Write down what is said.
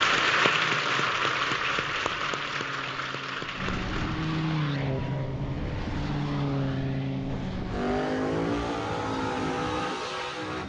(no speech)